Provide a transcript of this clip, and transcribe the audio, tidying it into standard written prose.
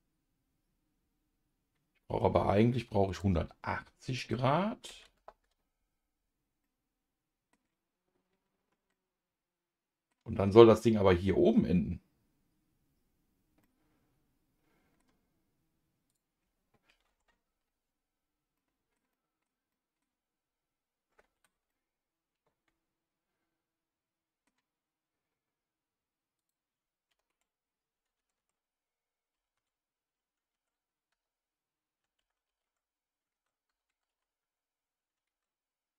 Aber eigentlich brauche ich 180 Grad. Und dann soll das Ding aber hier oben enden.